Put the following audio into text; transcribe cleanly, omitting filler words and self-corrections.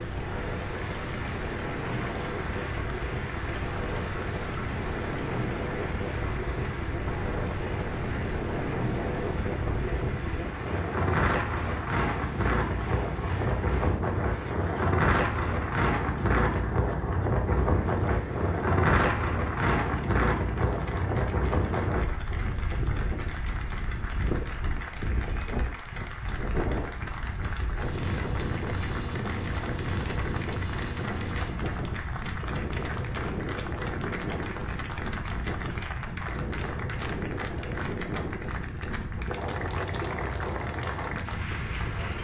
(no speech)